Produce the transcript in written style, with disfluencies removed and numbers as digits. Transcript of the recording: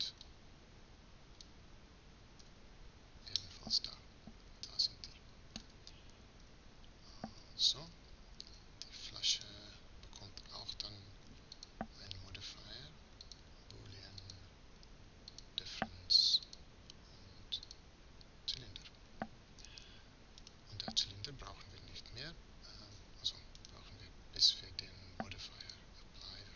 الفاستر تاع سنتي so die Flasche bekommt auch dann ein Modifier Boolean Difference und Zylinder. Und der Zylinder brauchen wir nicht mehr, also brauchen wir, bis wir den Modifier apply